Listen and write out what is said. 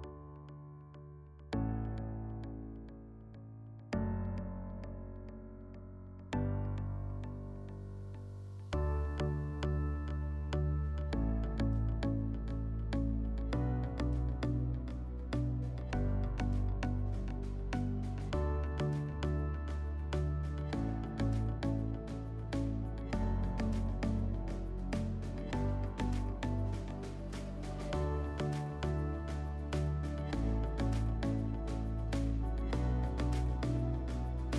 (no speech)